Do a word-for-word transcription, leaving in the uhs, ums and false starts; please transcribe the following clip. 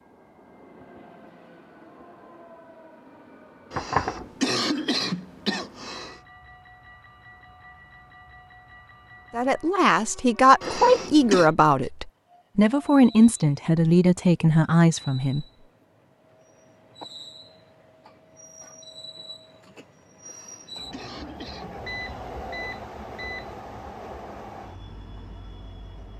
That at last he got quite eager about it. Never for an instant had Alida taken her eyes from him.